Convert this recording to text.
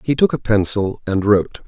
He took a pencil and wrote.